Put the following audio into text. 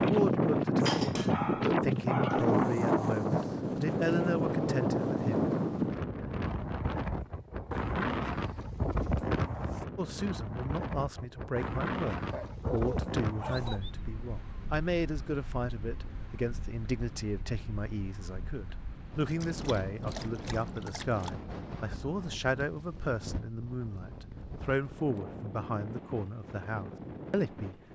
Ward looked at Ford, thinking probably at the moment that if Eleanor were contented with him, or Susan will not ask me to break my word, or to do what I know to be wrong. I made as good a fight of it against the indignity of taking my ease as I could. Looking this way, after looking up at the sky, I saw the shadow of a person in the moonlight, thrown forward from behind the corner of the house. Well, it be